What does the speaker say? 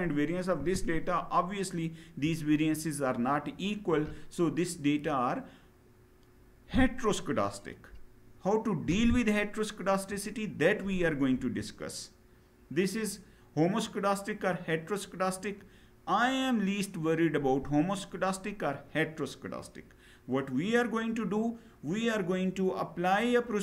and variance of this data, obviously these variances are not equal, so this data are heteroscedastic. How to deal with heteroscedasticity, that we are going to discuss. This is homoscedastic or heteroscedastic. I am least worried about homoscedastic or heteroscedastic. What we are going to do, we are going to apply a procedure